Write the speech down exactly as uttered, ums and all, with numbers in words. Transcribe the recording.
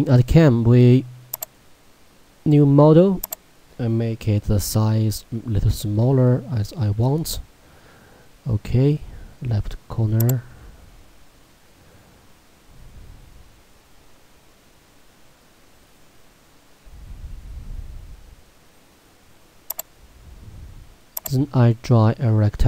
At camp, we new model and make it the size a little smaller as I want. Okay, left corner. Then I draw a rectangle.